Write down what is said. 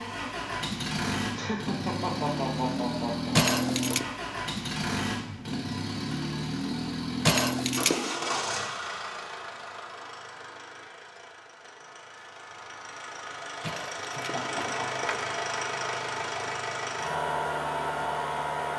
(no speech)